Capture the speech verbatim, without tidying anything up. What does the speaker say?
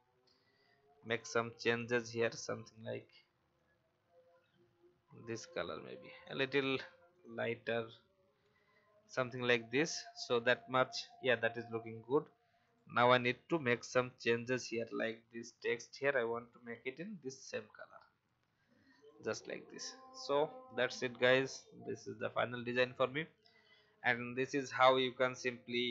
make some changes here, something like this color, maybe a little lighter, something like this. So that much, yeah, that is looking good. Now I need to make some changes here, like this text here I want to make it in this same color, just like this. So that's it guys, this is the final design for me, and this is how you can simply